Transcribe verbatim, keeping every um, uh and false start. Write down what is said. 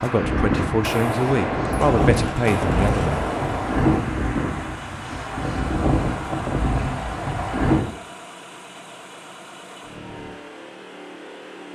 I got twenty-four shillings a week, rather better paid than the other man.